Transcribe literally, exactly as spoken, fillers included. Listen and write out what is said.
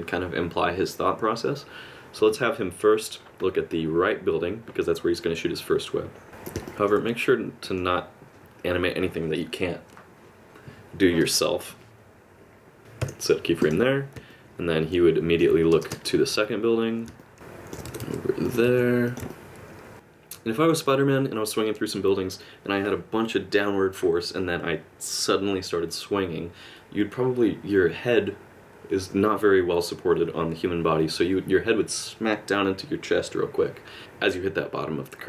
kind of imply his thought process. So let's have him first look at the right building, because that's where he's going to shoot his first web. However, make sure to not animate anything that you can't do yourself. Set a keyframe there, and then he would immediately look to the second building, over there. And if I was Spider-Man and I was swinging through some buildings and I had a bunch of downward force and then I suddenly started swinging, you'd probably, your head is not very well supported on the human body, so you, your head would smack down into your chest real quick as you hit that bottom of the curve.